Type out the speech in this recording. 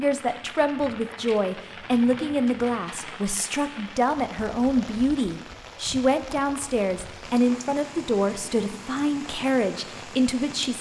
fingers that trembled with joy, and looking in the glass, was struck dumb at her own beauty. She went downstairs, and in front of the door stood a fine carriage, into which she